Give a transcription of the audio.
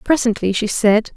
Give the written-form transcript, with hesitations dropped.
Presently she said,